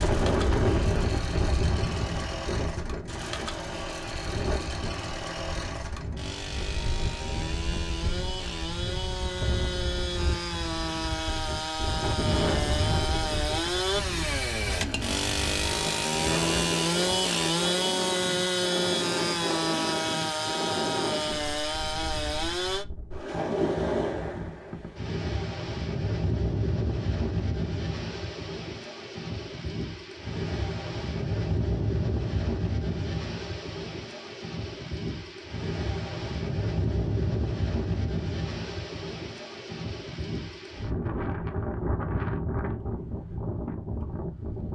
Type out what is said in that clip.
(no speech)